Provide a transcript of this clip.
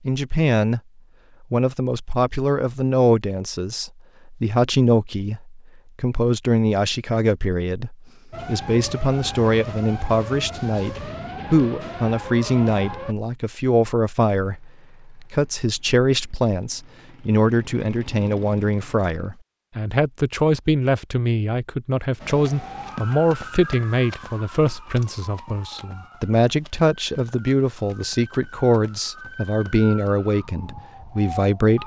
In Japan, one of the most popular of the No dances, the Hachinoki, composed during the Ashikaga period, is based upon the story of an impoverished knight who, on a freezing night and lack of fuel for a fire, cuts his cherished plants in order to entertain a wandering friar. And had the choice been left to me, I could not have chosen a more fitting mate for the first princess of Burslem. The magic touch of the beautiful, the secret chords of our being are awakened. We vibrate